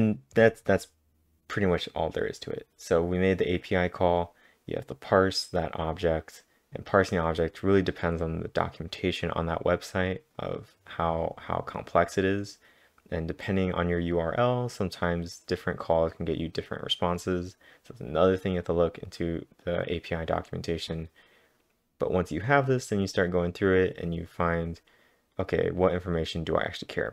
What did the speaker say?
And that's pretty much all there is to it. So we made the API call. You have to parse that object, and parsing the object really depends on the documentation on that website of how complex it is. And depending on your URL, sometimes different calls can get you different responses. So that's another thing you have to look into the API documentation. But once you have this, then you start going through it and you find, okay, what information do I actually care